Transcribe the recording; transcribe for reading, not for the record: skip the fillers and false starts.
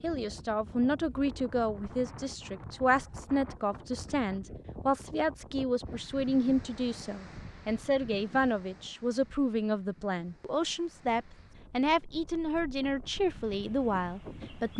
Heliostov would not agree to go with his district to ask Snetkov to stand, while Sviatsky was persuading him to do so, and Sergei Ivanovich was approving of the plan. Ocean's depth, and have eaten her dinner cheerfully the while, but